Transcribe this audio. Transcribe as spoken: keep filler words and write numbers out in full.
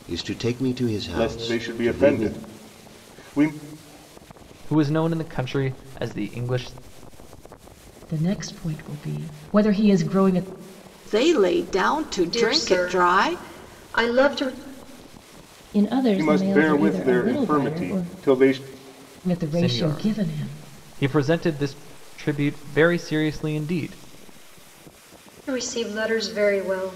is to take me to his house. Lest they should be offended. We... Who was known in the country as the English... The next point will be whether he is growing a... They lay down to Dear drink sir, it dry. I love to... In others, he must the bear with their infirmity till they... At the ratio Senor. given him. He presented this tribute very seriously indeed. I received letters very well.